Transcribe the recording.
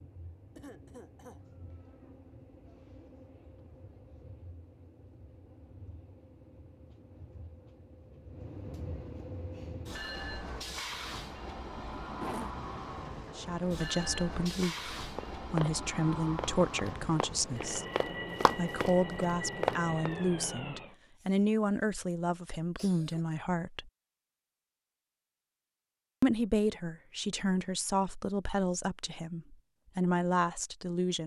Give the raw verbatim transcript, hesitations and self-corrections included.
Shadow of a just opened leaf on his trembling, tortured consciousness. My cold grasp of Alan loosened, and a new unearthly love of him bloomed in my heart. The moment he bade her, she turned her soft little petals up to him, and my last delusion